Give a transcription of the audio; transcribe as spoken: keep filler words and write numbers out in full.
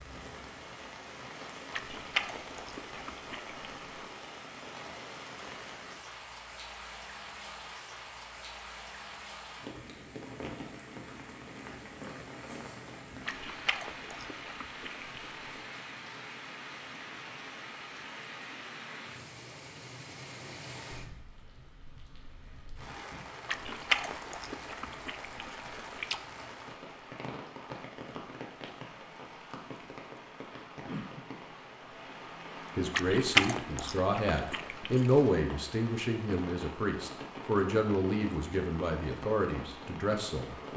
His gray suit and straw hat in no way distinguishing him as a priest, for a general leave was given by the authorities to dress so.